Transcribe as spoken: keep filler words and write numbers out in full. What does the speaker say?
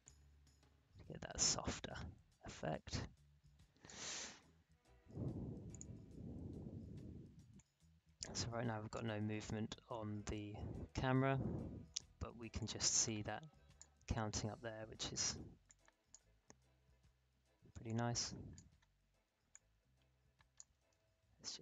Get that softer effect. So right now we've got no movement on the camera, but we can just see that counting up there, which is pretty nice.